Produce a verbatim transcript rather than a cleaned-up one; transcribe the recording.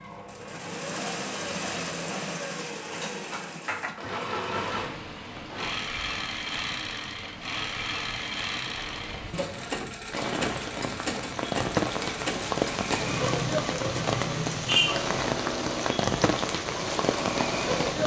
(no speech)